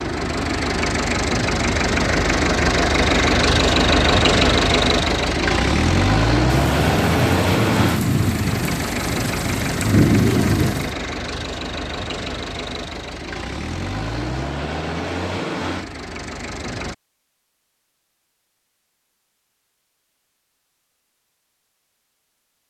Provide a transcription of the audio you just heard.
(no speech)